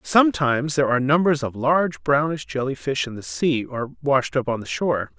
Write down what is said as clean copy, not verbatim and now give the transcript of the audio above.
Sometimes there are numbers of large brownish jellyfish in the sea or washed up on the shore.